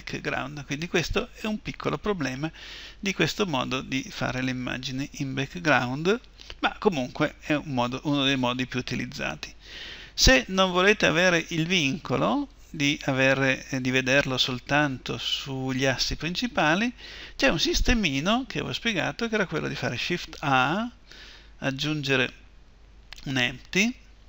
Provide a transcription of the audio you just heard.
background. Quindi questo è un piccolo problema di questo modo di fare le immagini in background, ma comunque è uno dei modi più utilizzati. Se non volete avere il vincolo di vederlo soltanto sugli assi principali, c'è un sistemino che avevo spiegato, che era quello di fare Shift A, aggiungere un empty,